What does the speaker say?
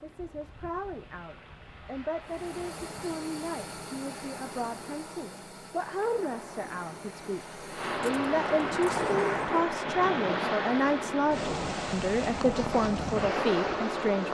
This is his prowling out, and but that it is a stormy night, he would be abroad hunting. What harm, Master Owl, he squeaked. Will you let them two strange cross travelers for a night's lodging? At the deformed little feet and strange